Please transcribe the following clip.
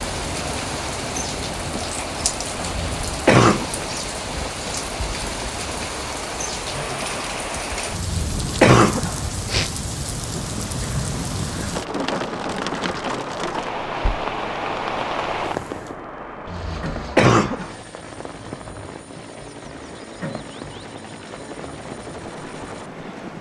(no speech)